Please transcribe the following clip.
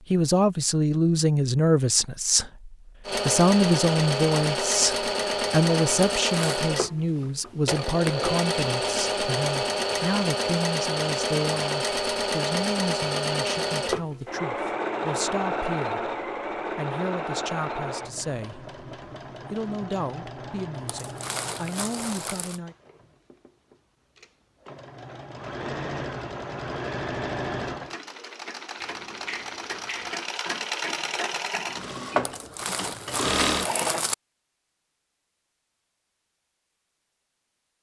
He was obviously losing his nervousness. The sound of his own voice and the reception of his news was imparting confidence to him. Now that things are as they are, there's no reason why I shouldn't tell the truth. We'll stop here and hear what this chap has to say. It'll no doubt be amusing. I know you've got a night.